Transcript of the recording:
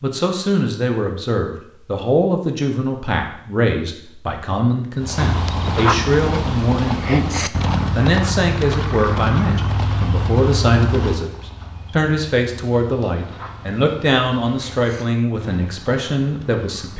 But so soon as they were observed, the whole of the juvenile pack raised, by common consent, a shrill warning whoop, and then sank as it were by magic from before the sight of the visitors, turned his face toward the light, and looked down on the stripling with an expression that was superior